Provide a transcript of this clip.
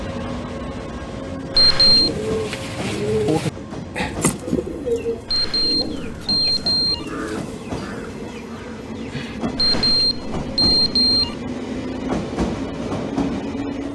(no speech)